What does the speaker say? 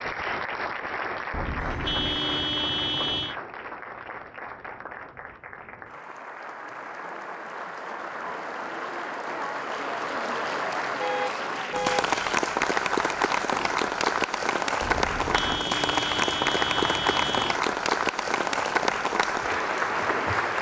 (no speech)